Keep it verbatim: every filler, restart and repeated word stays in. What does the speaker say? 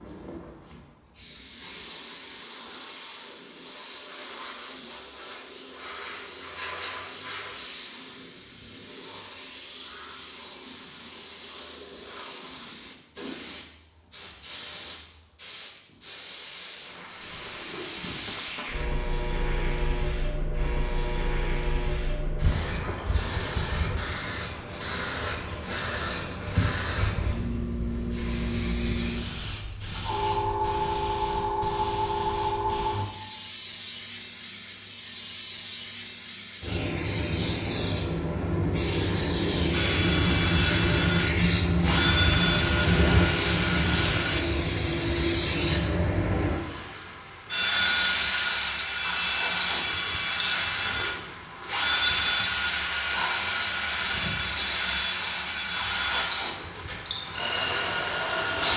(no speech)